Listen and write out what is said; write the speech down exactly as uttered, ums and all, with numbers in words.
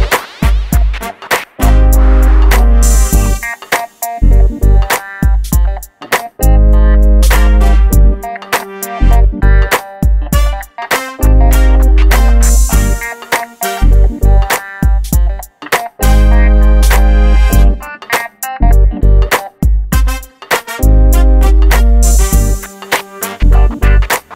(no speech)